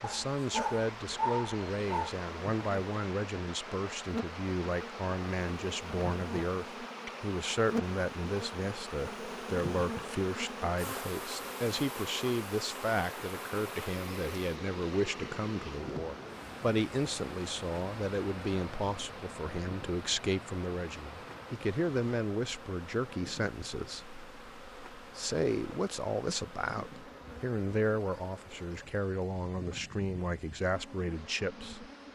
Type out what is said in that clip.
The sun spread disclosing rays, and one by one regiments burst into view like armed men just born of the earth. He was certain that in this vista there lurked fierce-eyed hosts. As he perceived this fact, it occurred to him that he had never wished to come to the war, but he instantly saw that it would be impossible for him to escape from the regiment. He could hear the men whisper jerky sentences. "Say, what's all this about?" Here and there were officers carried along on the stream like exasperated chips.